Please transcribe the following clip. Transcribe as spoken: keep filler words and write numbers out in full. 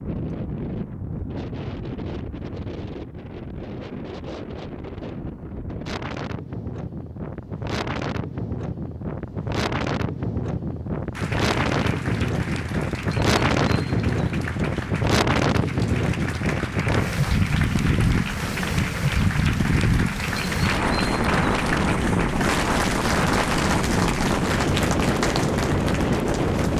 (no speech)